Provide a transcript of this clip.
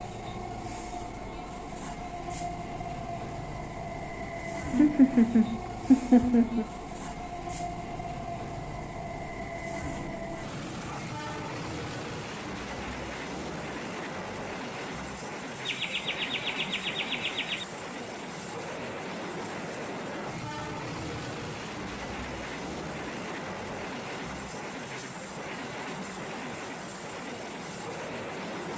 (no speech)